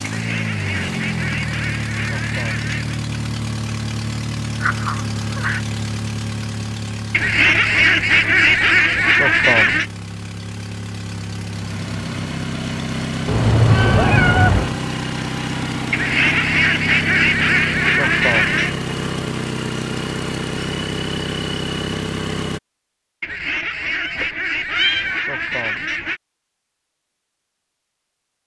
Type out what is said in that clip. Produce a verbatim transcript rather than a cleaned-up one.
(no speech)